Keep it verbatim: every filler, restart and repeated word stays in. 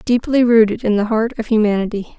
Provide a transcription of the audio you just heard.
deeply rooted in the heart of humanity.